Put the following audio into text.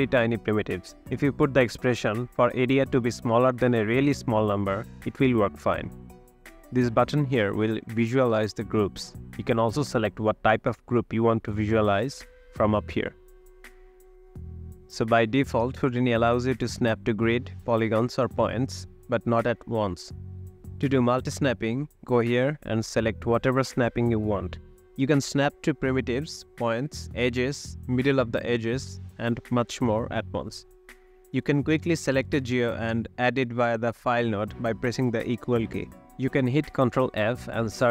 tiny primitives. If you put the expression for area to be smaller than a really small number, it will work fine. This button here will visualize the groups. You can also select what type of group you want to visualize from up here. So by default, Houdini allows you to snap to grid, polygons or points, but not at once. To do multi-snapping, go here and select whatever snapping you want. You can snap to primitives, points, edges, middle of the edges, and much more at once. You can quickly select a geo and add it via the file node by pressing the equal key. You can hit Ctrl F and search